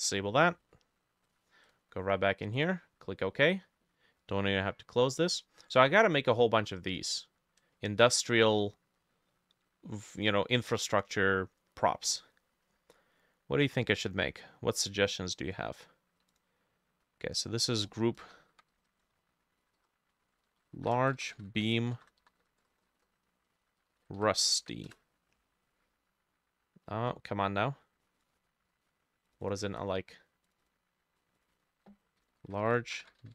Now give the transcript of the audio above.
Disable that. Go right back in here. Click OK. Don't even have to close this. So I got to make a whole bunch of these industrial, infrastructure props. What do you think I should make? What suggestions do you have? Okay, so this is group large beam rusty. Oh, come on now. What is it like? Large